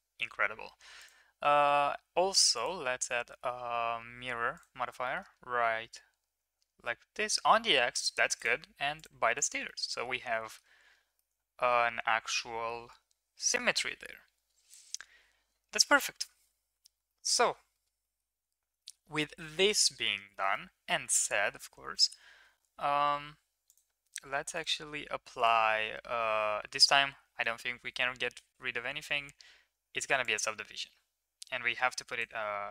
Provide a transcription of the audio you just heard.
incredible. Also, let's add a mirror modifier right like this on the X. That's good, and by the stators. So we have an actual symmetry there. That's perfect. So with this being done and said, of course, let's actually apply, this time I don't think we can get rid of anything. It's gonna be a subdivision, and we have to put it